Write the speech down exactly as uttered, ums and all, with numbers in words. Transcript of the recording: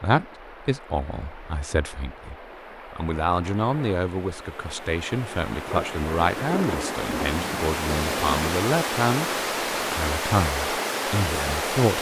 "That is all," I said faintly, and with Algernon, the over-whisker crustacean, firmly clutched in the right hand and Stonehenge supported in the palm of the left hand, I retired, and then thought